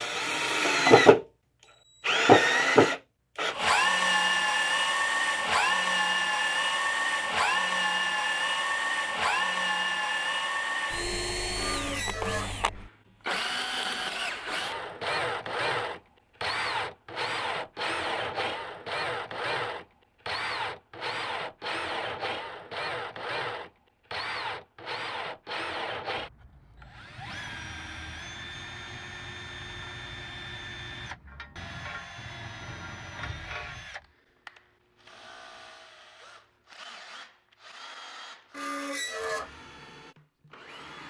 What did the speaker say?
(no speech)